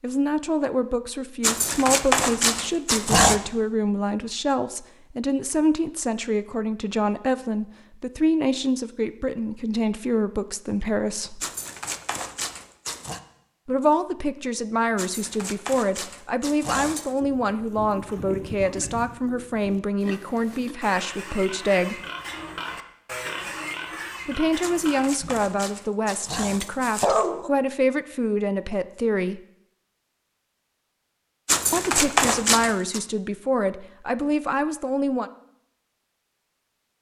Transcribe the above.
It's natural that where books were few, small bookcases should be referred to a room lined with shelves, and in the 17th century, according to John Evelyn, the three nations of Great Britain contained fewer books than Paris. But of all the picture's admirers who stood before it, I believe I was the only one who longed for Boadicea to stalk from her frame, bringing me corned beef hash with poached egg. The painter was a young scrub out of the West named Kraft, who had a favorite food and a pet theory. Of all the picture's admirers who stood before it, I believe I was the only one